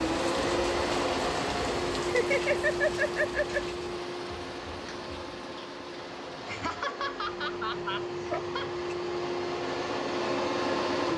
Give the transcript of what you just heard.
(no speech)